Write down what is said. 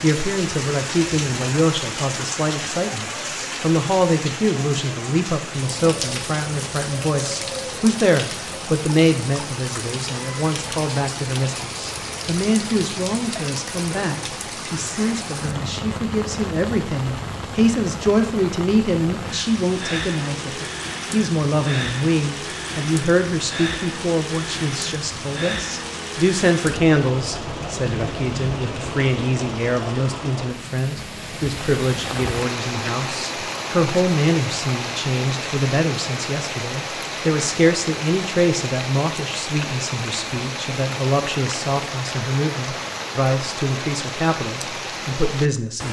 The appearance of Rakuten and Alyosha caused a slight excitement. From the hall they could hear Grushenka leap up from the sofa and cry out in a frightened voice, "Who's there?" But the maid met the visitors and at once called back to her mistress. "The man who has wronged her has come back. He sends for her and she forgives him everything. Hastens joyfully to meet him and she won't take a knife with her. He is more loving than we. Have you heard her speak before of what she has just told us?" "Do send for candles," said Rakuten with the free and easy air of a most intimate friend who is privileged to give orders in the house. Her whole manner seemed changed for the better since yesterday. There was scarcely any trace of that mawkish sweetness in her speech, of that voluptuous softness in her movement, devised to increase her capital and put business in